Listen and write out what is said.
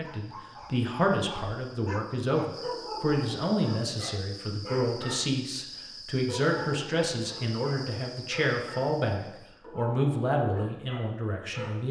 the hardest part of the work is over, for it is only necessary for the girl to cease to exert her stresses in order to have the chair fall back or move laterally in one direction or the other.